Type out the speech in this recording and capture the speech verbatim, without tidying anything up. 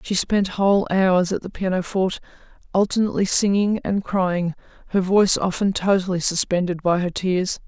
She spent whole hours at the pianoforte, alternately singing and crying, her voice often totally suspended by her tears.